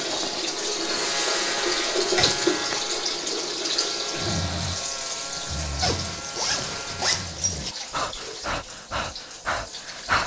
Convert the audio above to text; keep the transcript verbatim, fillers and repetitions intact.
(no speech)